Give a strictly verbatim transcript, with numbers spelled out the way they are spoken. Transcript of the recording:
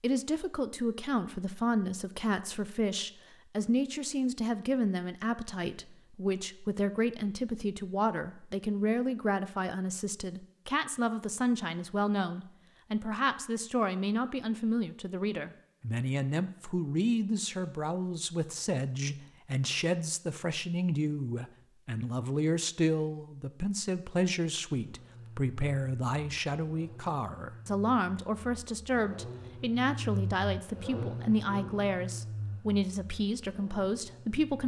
It is difficult to account for the fondness of cats for fish, as nature seems to have given them an appetite, which, with their great antipathy to water, they can rarely gratify unassisted. Cats' love of the sunshine is well known, and perhaps this story may not be unfamiliar to the reader. Many a nymph who wreathes her brows with sedge, and sheds the freshening dew, and lovelier still, the pensive pleasures sweet, prepare thy shadowy car. As alarmed or first disturbed, it naturally dilates the pupil and the eye glares. When it is appeased or composed, the pupil